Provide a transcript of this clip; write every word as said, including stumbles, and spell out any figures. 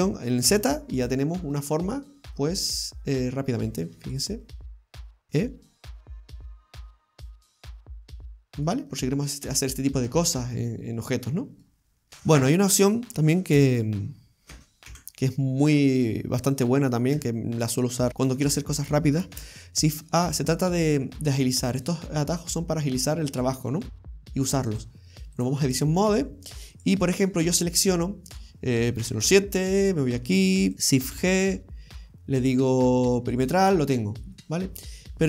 en el Z y ya tenemos una forma, pues, eh, rápidamente, fíjense. ¿Eh? ¿Vale? Por si queremos hacer este tipo de cosas en, en objetos, ¿no? Bueno, hay una opción también que, que es muy, bastante buena también, que la suelo usar cuando quiero hacer cosas rápidas. Si, ah, se trata de, de agilizar. Estos atajos son para agilizar el trabajo, ¿no? Y usarlos. Nos vamos a Edición Mode y, por ejemplo, yo selecciono, eh, presiono siete, me voy aquí, Shift G, le digo perimetral, lo tengo, ¿vale?